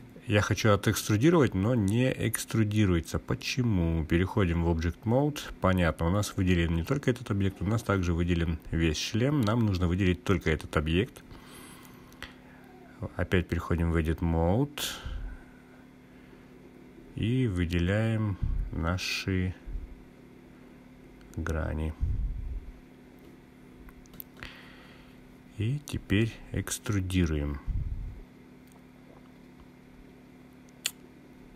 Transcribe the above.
Я хочу отэкструдировать, но не экструдируется. Почему? Переходим в Object Mode. Понятно, у нас выделен не только этот объект, у нас также выделен весь шлем. Нам нужно выделить только этот объект. Опять переходим в Edit Mode. И выделяем наши грани. И теперь экструдируем.